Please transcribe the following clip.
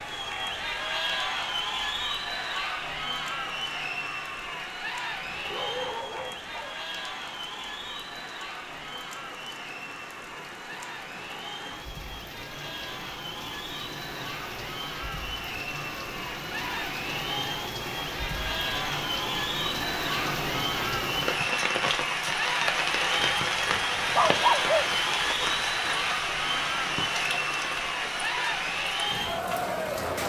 (no speech)